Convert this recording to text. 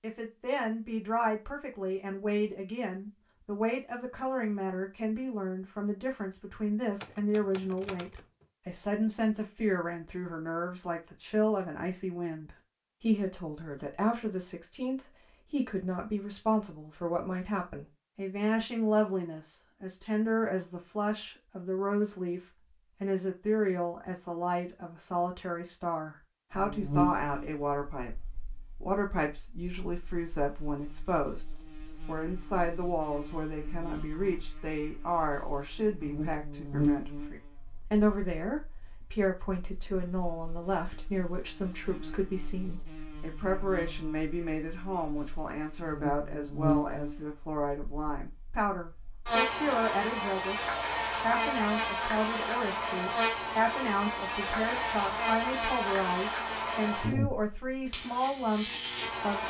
If it then be dried perfectly and weighed again, the weight of the coloring matter can be learned from the difference between this and the original weight. A sudden sense of fear ran through her nerves like the chill of an icy wind. He had told her that after the 16th he could not be responsible for what might happen. A vanishing loveliness, as tender as the flush of the rose leaf and as ethereal as the light of a solitary star. How to thaw out a water pipe. Water pipes usually freeze up when exposed, for inside the walls where they cannot be reached, they are or should be packed to prevent freezing. And over there, Pierre pointed to a knoll on the left near which some troops could be seen. A preparation may be made at home which will answer about as well as the chloride of lime. Powder. Procure at a druggist half an ounce of powdered orris root, half an ounce of prepared chalk finely pulverized, and 2 or 3 small lumps of